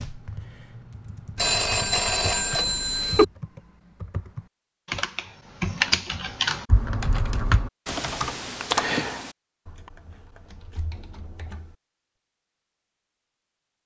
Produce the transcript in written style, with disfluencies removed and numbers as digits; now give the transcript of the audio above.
(no speech)